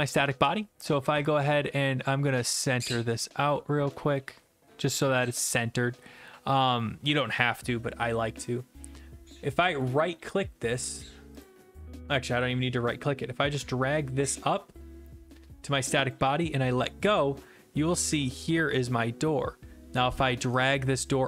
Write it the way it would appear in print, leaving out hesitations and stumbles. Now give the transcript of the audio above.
my static body. So if I go ahead and I'm going to center this out real quick, just so that it's centered. You don't have to, but I like to. If I right click this, actually, I don't even need to right click it. If I just drag this up to my static body and I let go, you will see here is my door. Now, if I drag this door